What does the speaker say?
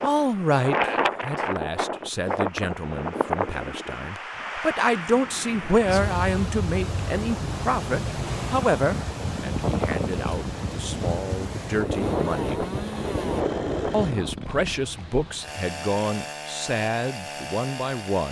"All right," at last said the gentleman from Palestine, "but I don't see where I am to make any profit. However," and he handed out the small, dirty money. All his precious books had gone sad one by one